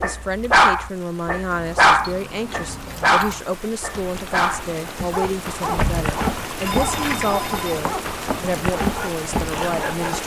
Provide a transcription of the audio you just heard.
His friend and patron, Romanianus, was very anxious that he should open the school into Gaster while waiting for something better, and this he resolved to do, and have more influence than a right administration.